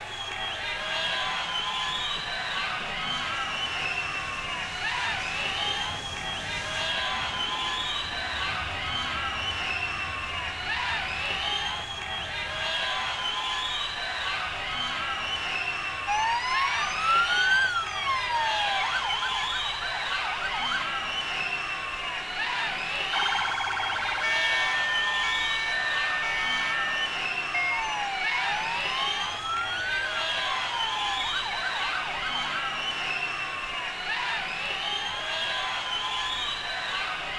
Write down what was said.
(no speech)